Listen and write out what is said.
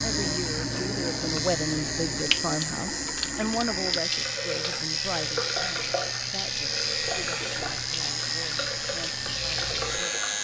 Every year or two, there had been a wedding in the Big Wood farmhouse, and one of Old Essex Day had been the bride of the family. That day, the young bride, Joanna Warren, danced beside her little brother.